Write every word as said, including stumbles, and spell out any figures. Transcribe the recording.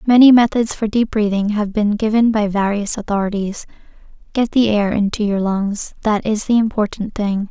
Many methods for deep breathing have been given by various authorities. Get the air into your lungs. That is the important thing.